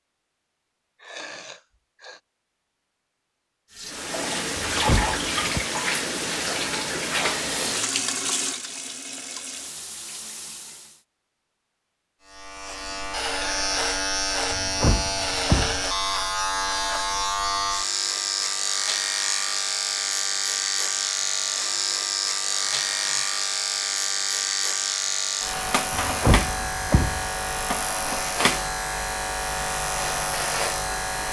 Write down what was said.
(no speech)